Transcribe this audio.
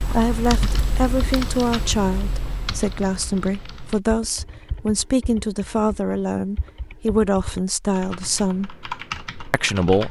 "I have left everything to our child," said Glastonbury, for thus, when speaking to the father alone, he would often style the son. Actionable